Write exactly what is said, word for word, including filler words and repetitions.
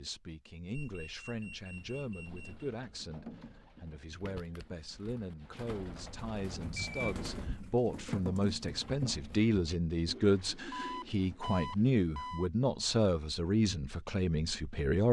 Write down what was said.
speaking English, French and German with a good accent, and of his wearing the best linen, clothes, ties and studs bought from the most expensive dealers in these goods, he quite knew would not serve as a reason for claiming superiority.